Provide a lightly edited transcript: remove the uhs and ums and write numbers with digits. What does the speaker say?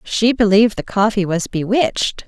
She believed the coffee was bewitched.